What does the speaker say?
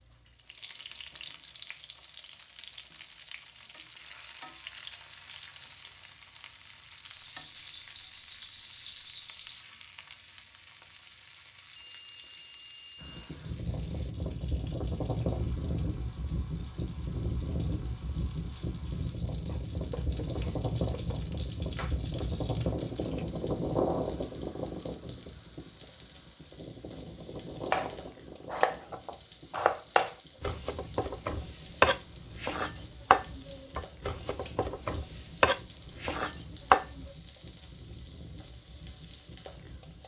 (no speech)